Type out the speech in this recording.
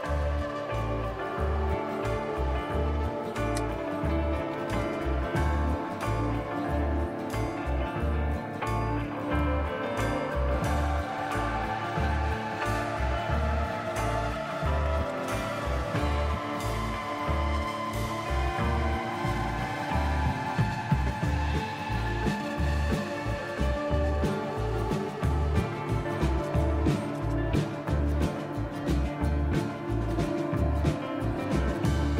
(no speech)